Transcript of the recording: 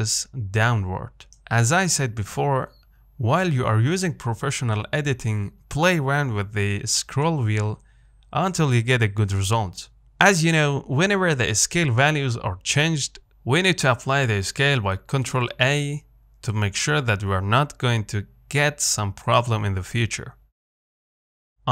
downward. As I said before, while you are using professional editing, play around with the scroll wheel until you get a good result. As you know, whenever the scale values are changed, we need to apply the scale by Ctrl A to make sure that we are not going to get some problem in the future.